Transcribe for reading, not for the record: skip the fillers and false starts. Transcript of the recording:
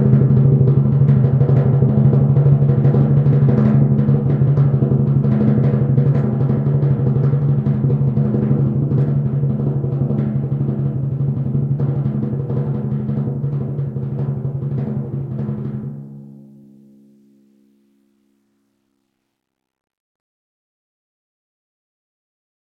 (no speech)